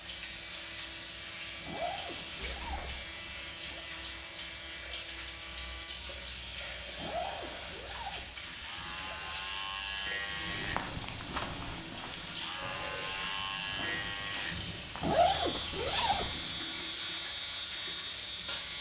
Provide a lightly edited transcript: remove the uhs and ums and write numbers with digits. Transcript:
(no speech)